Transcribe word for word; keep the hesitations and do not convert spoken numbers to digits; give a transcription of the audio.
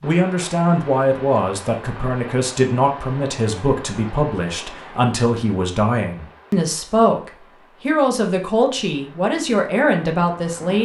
We understand why it was that Copernicus did not permit his book to be published until he was dying. Spoke. Heroes of the Colchi, what is your errand about this lady?